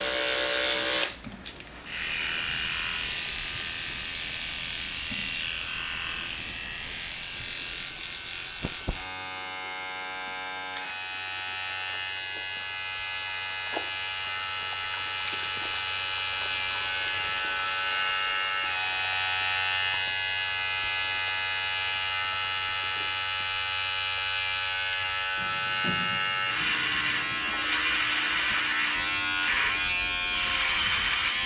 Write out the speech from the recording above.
(no speech)